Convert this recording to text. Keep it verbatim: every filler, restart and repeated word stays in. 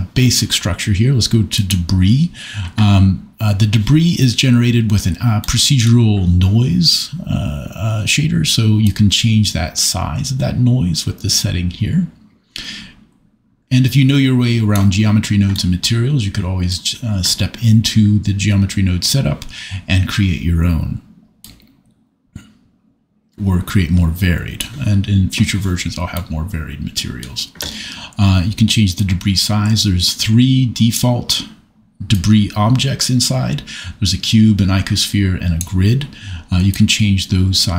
basic structure here. Let's go to debris. Um, uh, the debris is generated with an uh, procedural noise uh, uh, shader, so you can change that size of that noise with the setting here. And if you know your way around geometry nodes and materials, you could always uh, step into the geometry node setup and create your own, or create more varied. And in future versions, I'll have more varied materials. Uh, you can change the debris size. There's three default debris objects inside. There's a cube, an icosphere, and a grid. Uh, you can change those sizes